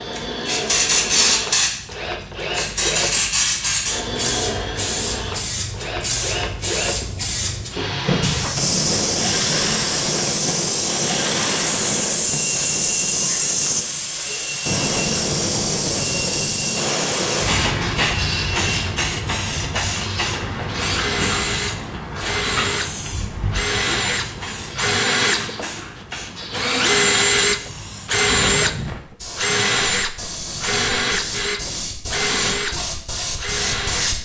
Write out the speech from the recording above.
(no speech)